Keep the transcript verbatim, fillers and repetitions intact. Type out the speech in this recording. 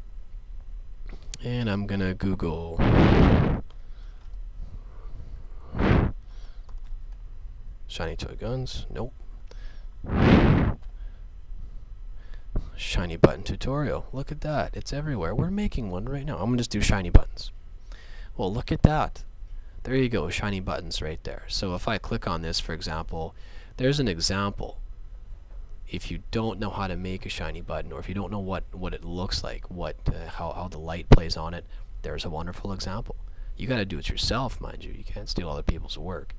And I'm gonna Google shiny toy guns. Nope. Shiny button tutorial. Look at that. It's everywhere. We're making one right now. I'm gonna just do shiny buttons. Well, look at that. There you go. Shiny buttons right there. So if I click on this, for example, there's an example. If you don't know how to make a shiny button, or if you don't know what what it looks like, what uh, how, how the light plays on it, there's a wonderful example. You got to do it yourself, mind you. You can't steal other people's work.